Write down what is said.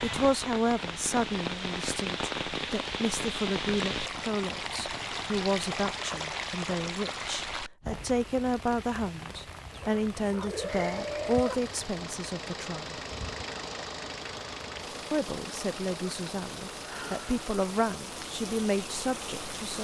It was, however, suddenly understood that Mr. Philogunac Colos, who was a bachelor and very rich, had taken her by the hand and intended to bear all the expenses of the trial. Quibble, said Lady Susanna, that people of rank should be made subject to